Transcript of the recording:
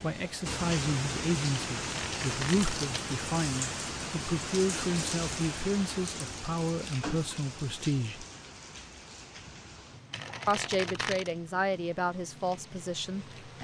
By exercising his agency with ruthless defiance, he procured for himself the appearances of power and personal prestige. Crossjay betrayed anxiety about his false position